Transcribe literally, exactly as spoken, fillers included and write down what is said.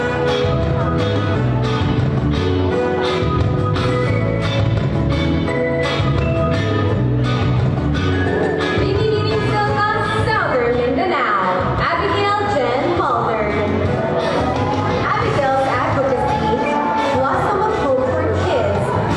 (no speech)